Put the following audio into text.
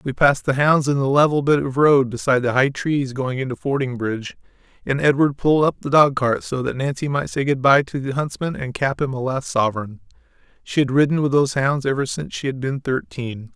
We passed the hounds in the level bit of road beside the high trees going into Fording Bridge, and Edward pulled up the dog-cart so that Nancy might say goodbye to the huntsman and cap him a last sovereign. She had ridden with those hounds ever since she had been 13.